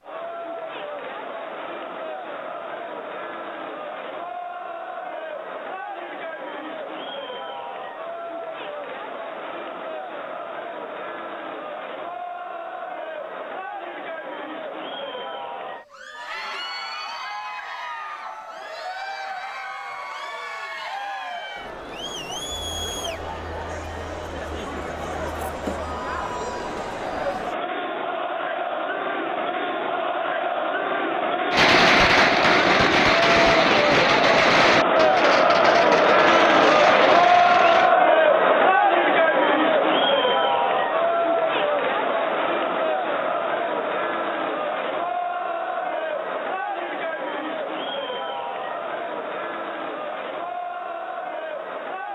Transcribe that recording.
(no speech)